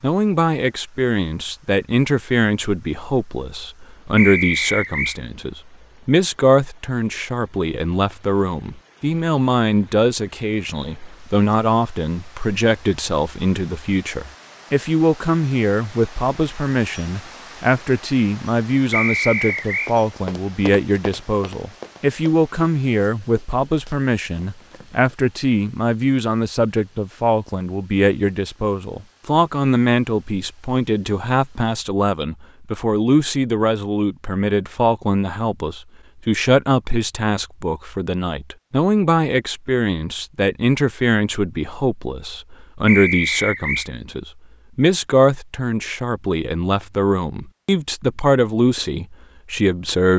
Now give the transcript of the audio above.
Knowing by experience that interference would be hopeless under these circumstances, Miss Garth turned sharply and left the room. Female mind does occasionally, though not often, project itself into the future. If you will come here, with Papa's permission, after tea, my views on the subject of Falkland will be at your disposal. If you will come here, with Papa's permission, after tea, my views on the subject of Falkland will be at your disposal. Clock on the mantelpiece pointed to 11:30 before Lucy the Resolute permitted Falkland the Helpless to shut up his task book for the night. Knowing by experience that interference would be hopeless under these circumstances, Miss Garth turned sharply and left the room. "Relieved the part of Lucy," she observed